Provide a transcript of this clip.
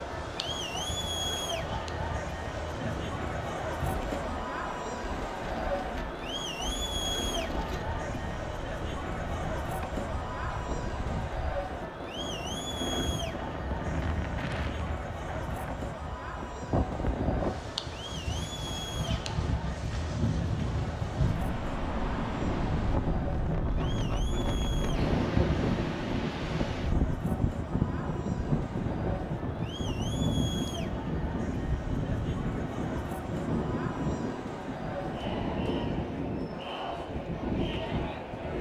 (no speech)